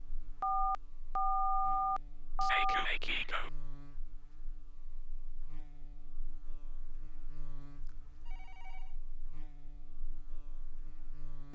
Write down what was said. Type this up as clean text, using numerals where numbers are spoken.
(no speech)